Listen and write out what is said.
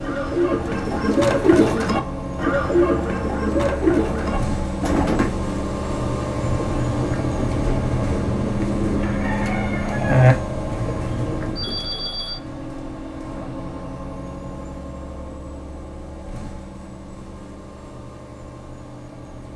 (no speech)